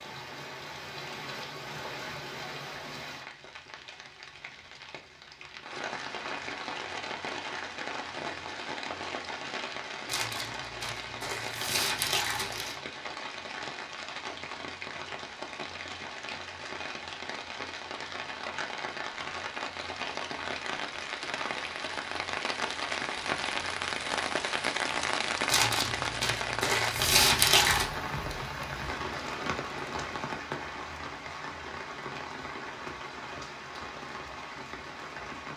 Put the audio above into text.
(no speech)